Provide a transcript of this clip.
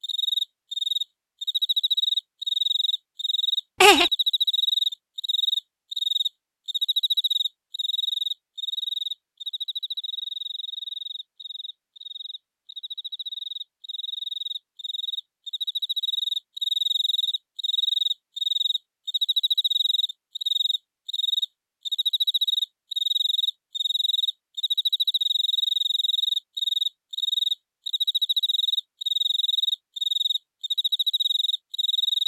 (no speech)